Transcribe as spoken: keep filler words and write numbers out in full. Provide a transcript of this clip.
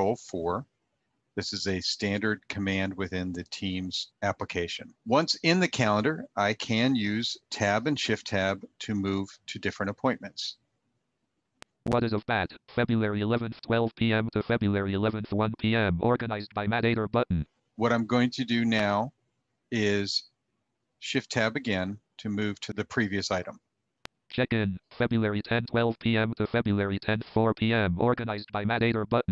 Control four. This is a standard command within the Teams application. Once in the calendar, I can use Tab and Shift Tab to move to different appointments. What is of Matt? February eleventh, twelve p m to February eleventh, one p m Organized by Matt Ader button. What I'm going to do now is Shift Tab again to move to the previous item. Check-in, February tenth, twelve p m to February tenth, four p m Organized by Matt Ader button.